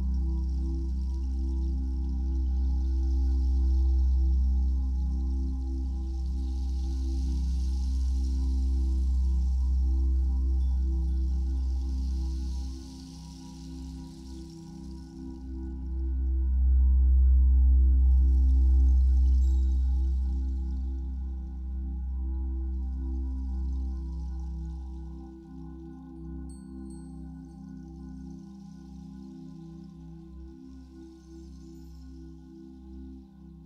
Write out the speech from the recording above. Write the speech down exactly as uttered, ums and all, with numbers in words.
(no speech)